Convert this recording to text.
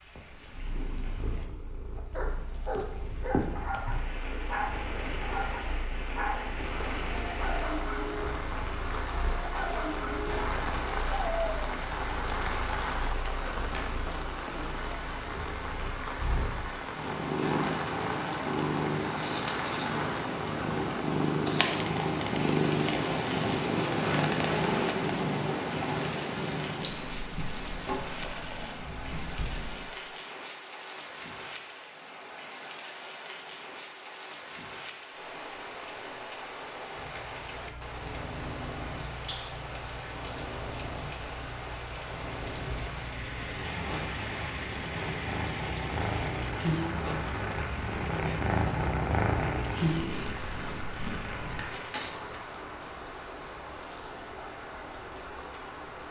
(no speech)